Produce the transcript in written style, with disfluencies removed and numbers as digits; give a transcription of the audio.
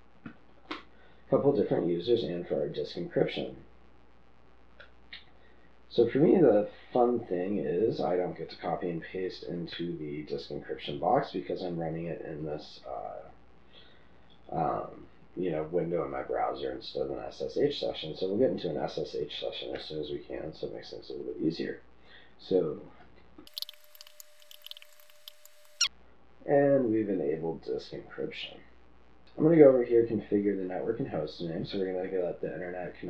a couple different users and for our disk encryption. So for me, the fun thing is I don't get to copy and paste into the disk encryption box because I'm running it in this window in my browser instead of an SSH session. So we'll get into an SSH session as soon as we can, so it makes things a little bit easier. And we've enabled disk encryption. I'm going to go over here, configure the network and host name. So we're going to get the internet connection.